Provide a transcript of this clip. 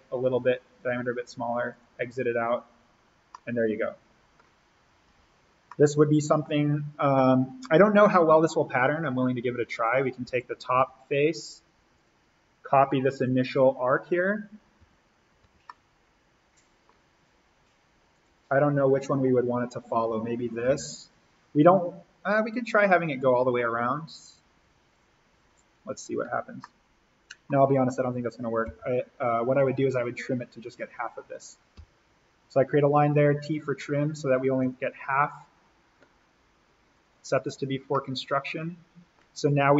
a little bit, diameter a bit smaller, exit it out, and there you go. This would be something, I don't know how well this will pattern. I'm willing to give it a try. We can take the top face, copy this initial arc here. I don't know which one we would want it to follow. Maybe this. We could try having it go all the way around. Let's see what happens. No, I'll be honest, I don't think that's going to work. What I would do is I would trim it to just get half of this. So I create a line there, T for trim, so that we only get half. Set this to be for construction. So now